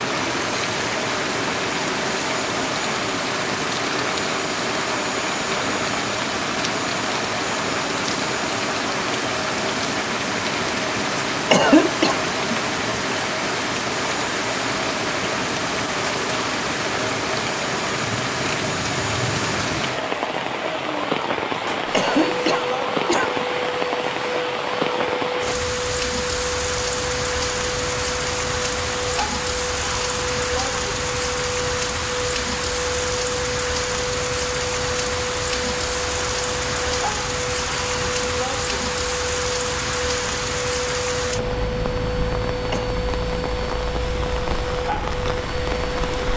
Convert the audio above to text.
(no speech)